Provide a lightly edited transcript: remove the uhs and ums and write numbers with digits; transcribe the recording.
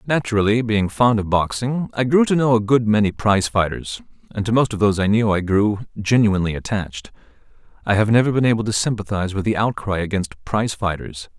Naturally, being fond of boxing, I grew to know a good many prize fighters, and to most of those I knew I grew genuinely attached. I have never been able to sympathize with the outcry against prize fighters.